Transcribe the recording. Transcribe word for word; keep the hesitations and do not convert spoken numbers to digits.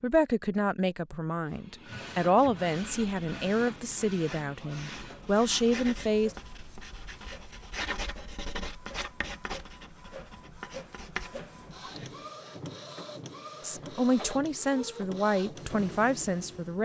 Rebecca could not make up her mind. At all events, he had an air of the city about him, well-shaven face, only twenty cents for the white, twenty-five cents for the red.